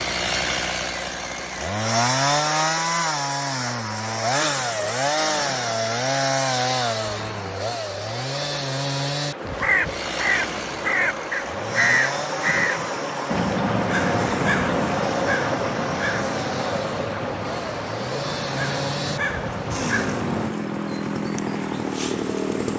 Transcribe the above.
(no speech)